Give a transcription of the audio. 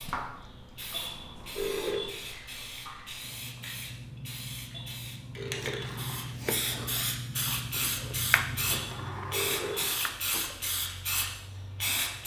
(no speech)